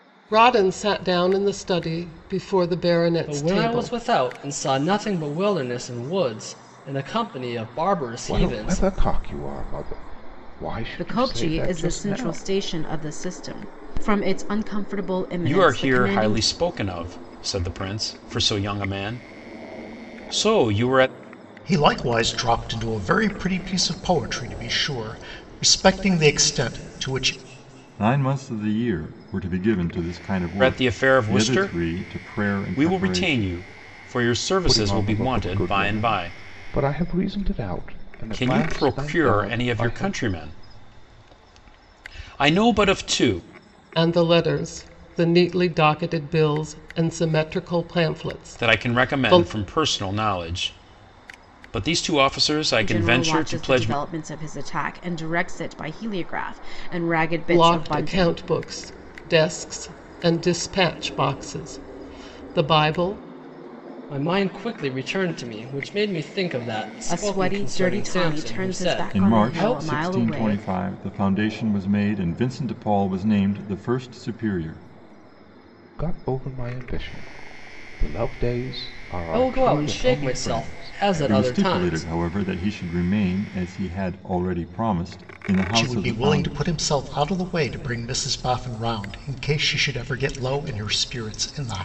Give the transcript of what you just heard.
Rawdon sat down in the study before the Baronet's table. But when I was without, and saw nothing but wilderness and woods, and a company of barbarous heathens. What a weathercock you are, mother. Why should the Kopje is the central station of the system. From its uncomfortable imminence, you are here highly spoken of, said the prince, for so young a man. So you were at... He likewise dropped into a very pretty piece of poetry, to be sure, respecting the extent to which 9 months of the year were to be given to this kind of work. At the affair of Worcester, to prayer and we will retain you, for your services will be wanted by and by. But I have reason to doubt. Can you procure any of your countrymen? I know but of 2. And the letters, the neatly docketed bills, and symmetrical pamphlets that I can recommend from personal knowledge. But these 2 officers I can venture to pledge... The developments of his attack and directs it by heliograph and ragged bits of bunting. Account books, desks, and dispatch boxes. The Bible. My mind quickly returned to me, which made me think of that. A sweaty, dirty Tommy turns his back on the hill a mile away. In March 1625, the foundation was made, and Vincent de Paul was named the first superior. Got over my ambition. The love days are I will go out and shake myself, as at other times. It was stipulated, however, that he should remain, as he had already promised, in the house of the She would be willing to put himself out of the way to bring Mrs. Boffin round, in case she should ever get low in her spirits in the